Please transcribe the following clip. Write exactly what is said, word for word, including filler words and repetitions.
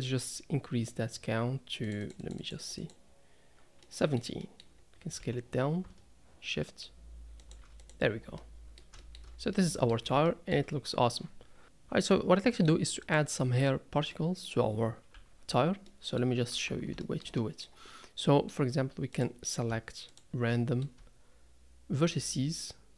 just increase that count to, let me just see, seventeen. You can scale it down, shift, there we go. So this is our tire and it looks awesome. Alright, so what I'd like to do is to add some hair particles to our tire. So let me just show you the way to do it. So for example, we can select random vertices